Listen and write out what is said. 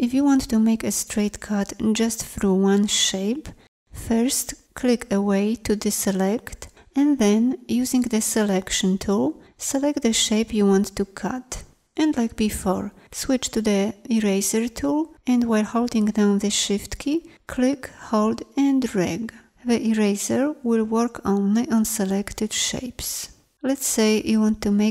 If you want to make a straight cut just through one shape, first click away to deselect and then, using the selection tool, select the shape you want to cut. And like before, switch to the eraser tool and while holding down the Shift key, click, hold and drag. The eraser will work only on selected shapes. Let's say you want to make